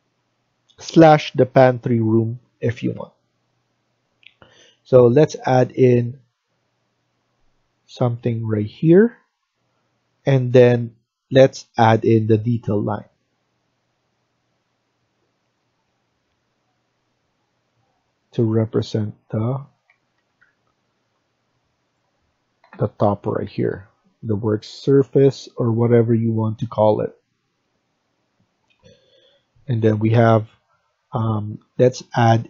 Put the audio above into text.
/ the pantry room if you want. So let's add in something right here, and then let's add in the detail line. To represent the top right here, the work surface or whatever you want to call it. And then we have let's add